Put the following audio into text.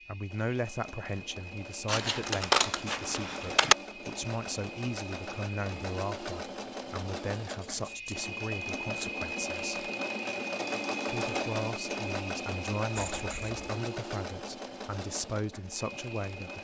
and with no less apprehension he decided at length to keep the secret, which might so easily become known hereafter, and would then have such disagreeable consequences. Bits of grass, leaves, and dry moss were placed under the faggots, and disposed in such a way that the